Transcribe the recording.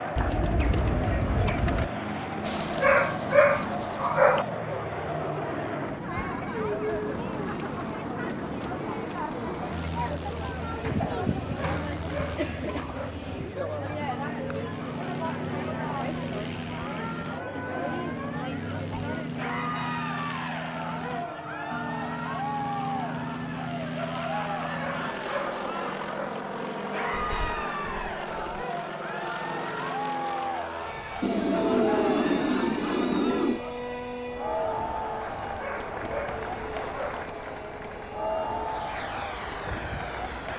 (no speech)